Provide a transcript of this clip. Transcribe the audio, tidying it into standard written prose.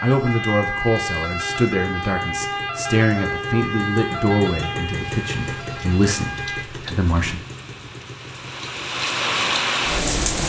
I opened the door of the coal cellar and stood there in the darkness, staring at the faintly lit doorway into the kitchen and listening to the Martian.